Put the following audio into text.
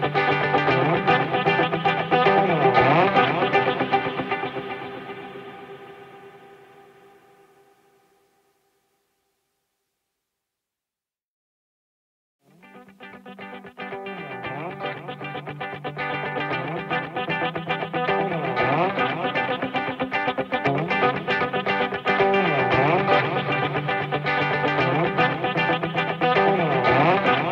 (no speech)